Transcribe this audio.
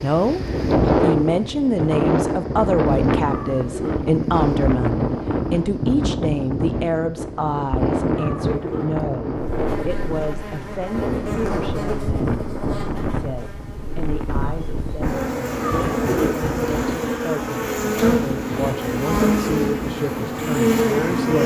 No, he mentioned the names of other white captives in Omdurman, and to each name the Arab's eyes answered no. It was offended leadership, he said, and the eyes of watching. One could see that the ship was turning very slowly.